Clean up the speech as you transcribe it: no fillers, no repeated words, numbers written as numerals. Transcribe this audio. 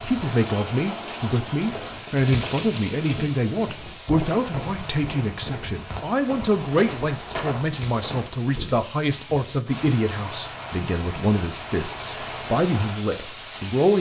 People make of me, with me, and in front of me anything they want, without my taking exception. I went to great lengths tormenting myself to reach the highest arts of the idiot house. Began with one of his fists, biting his lip, rolling